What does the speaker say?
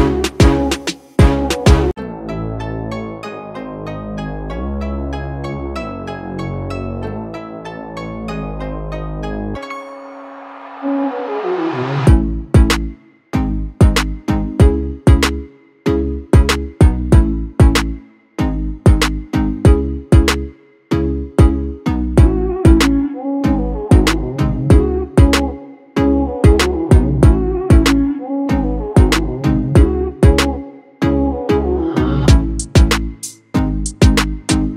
(no speech)